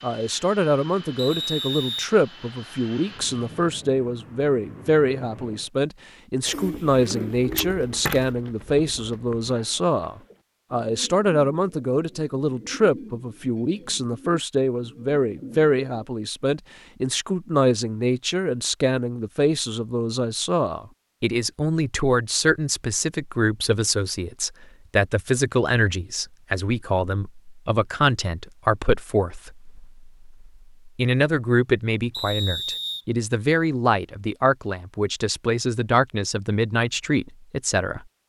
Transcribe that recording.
I started out a month ago to take a little trip of a few weeks, and the first day was very, very happily spent in scrutinizing nature and scanning the faces of those I saw. I started out a month ago to take a little trip of a few weeks, and the first day was very, very happily spent in scrutinizing nature and scanning the faces of those I saw. It is only towards certain specific groups of associates that the physical energies, as we call them, of a content are put forth. In another group it may be quite inert. It is the very light of the arc lamp which displaces the darkness of the midnight street, etc.